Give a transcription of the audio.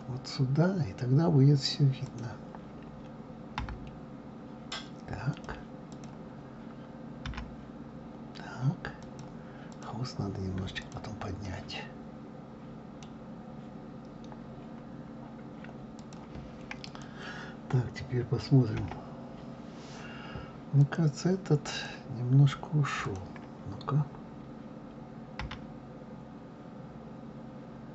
вот сюда, и тогда будет все видно. Так. Так. Хвост надо немножечко потом поднять. Так, теперь посмотрим. Мне кажется, этот немножко ушел. Ну-ка.